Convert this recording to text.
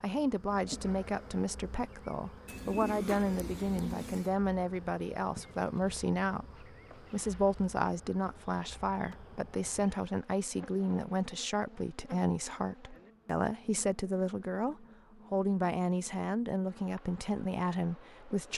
I ain't obliged to make up to Mr. Peck, though, for what I done in the beginning by condemning everybody else without mercy now. Mrs. Bolton's eyes did not flash fire, but they sent out an icy gleam that went as sharply to Annie's heart. "Ella," he said to the little girl, holding by Annie's hand and looking up intently at him with